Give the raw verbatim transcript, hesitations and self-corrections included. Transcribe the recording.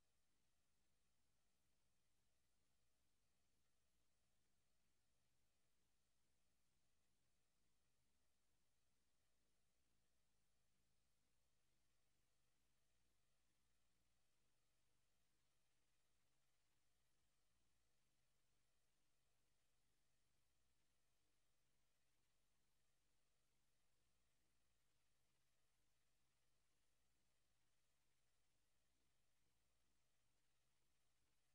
(no speech)